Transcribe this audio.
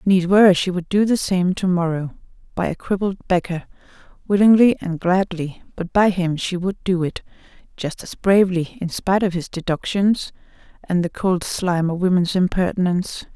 Need were she would do the same tomorrow, by a crippled beggar, willingly and gladly, but by him she would do it, just as bravely, in spite of his deductions, and the cold slime of women's impertinence.